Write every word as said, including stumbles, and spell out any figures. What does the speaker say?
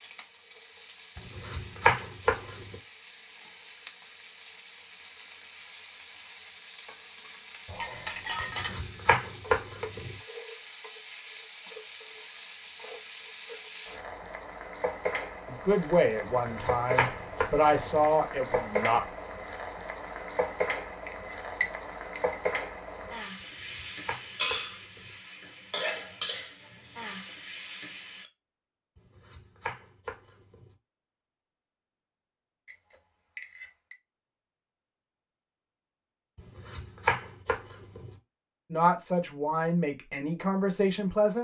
Good way at one time, but I saw it would not. Not such wine make any conversation pleasant?